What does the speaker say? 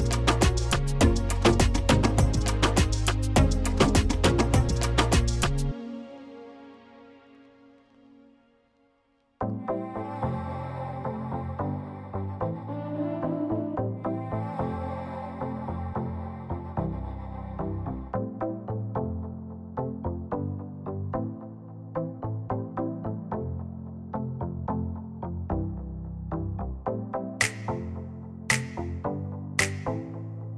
(no speech)